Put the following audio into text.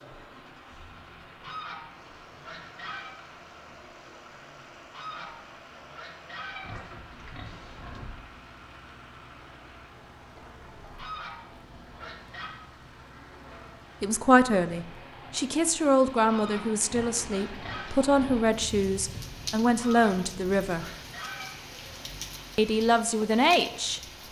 It was quite early. She kissed her old grandmother, who was still asleep, put on her red shoes, and went alone to the river. Lady loves you with an H,